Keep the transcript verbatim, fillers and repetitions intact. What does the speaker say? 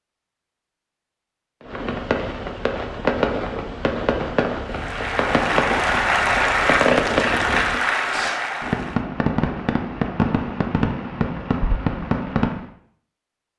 (no speech)